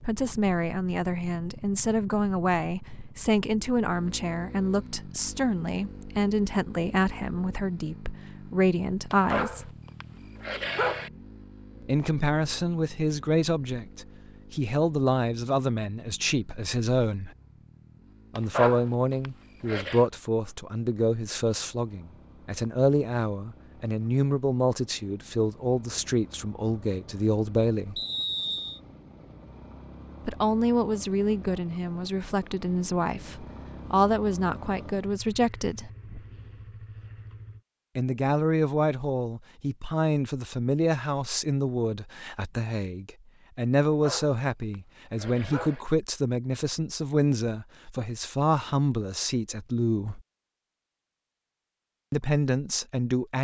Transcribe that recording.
Princess Mary, on the other hand, instead of going away, sank into an armchair and looked sternly and intently at him with her deep, radiant eyes. In comparison with his great object, he held the lives of other men as cheap as his own. On the following morning he was brought forth to undergo his first flogging. At an early hour an innumerable multitude filled all the streets from Aldgate to the Old Bailey. But only what was really good in him was reflected in his wife. All that was not quite good was rejected. In the gallery of Whitehall he pined for the familiar house in the wood at the Hague, and never was so happy as when he could quit the magnificence of Windsor for his far humbler seat at Loo. Independence and do